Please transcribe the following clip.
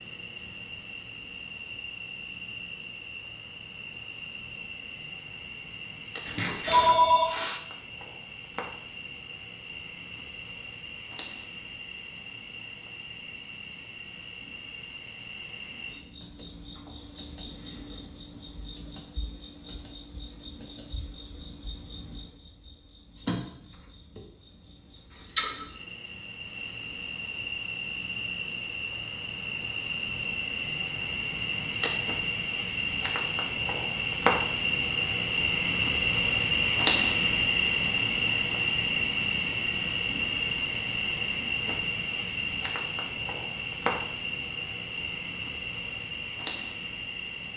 (no speech)